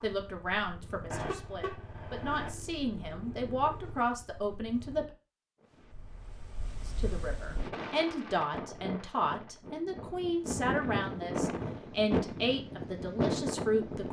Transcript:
They looked around for Mr. Split, but not seeing him, they walked across the opening to the river. And Dot and Tot and the Queen sat around this and ate of the delicious fruit the